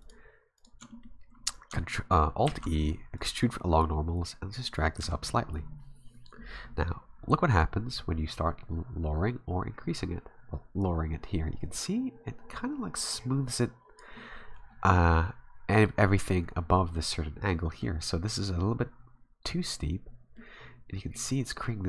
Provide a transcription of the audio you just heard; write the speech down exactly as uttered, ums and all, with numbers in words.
Uh, Alt E, extrude along normals, and just drag this up slightly. Now, look what happens when you start lowering or increasing it. Well, lowering it here, you can see it kind of like smooths it, uh, and everything above this certain angle here. So this is a little bit too steep, and you can see it's creating